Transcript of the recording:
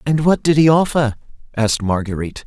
And what did he offer? Asked Marguerite.